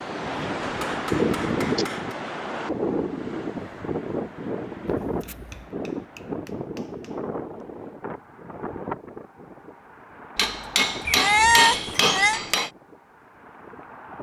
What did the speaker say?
(no speech)